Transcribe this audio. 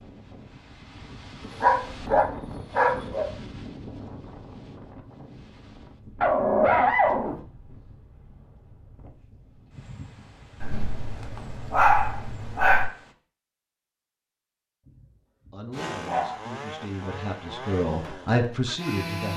Unwilling to understand what happened to this girl, I have proceeded to that